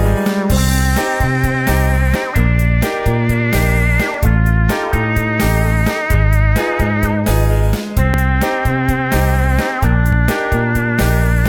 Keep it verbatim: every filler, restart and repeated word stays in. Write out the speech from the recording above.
(no speech)